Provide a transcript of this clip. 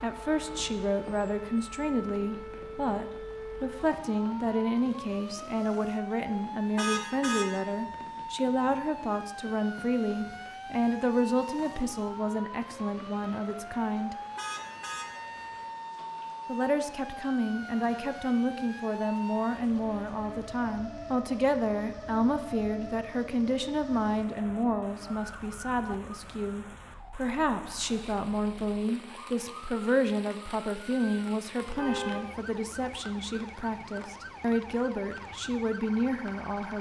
At first she wrote rather constrainedly, but, reflecting that in any case Anna would have written a merely friendly letter, she allowed her thoughts to run freely, and the resulting epistle was an excellent one of its kind. The letters kept coming, and I kept on looking for them more and more all the time. Altogether, Alma feared that her condition of mind and morals must be sadly askew. Perhaps, she thought mournfully, this perversion of proper feeling was her punishment for the deception she had practiced. Married Gilbert, she would be near her all her